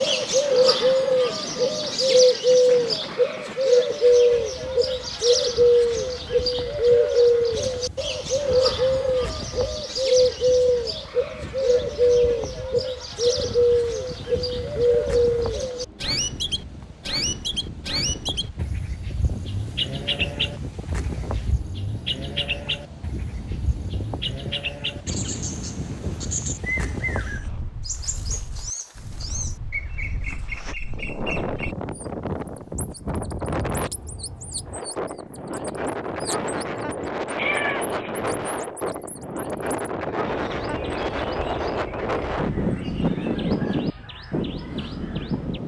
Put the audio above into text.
(no speech)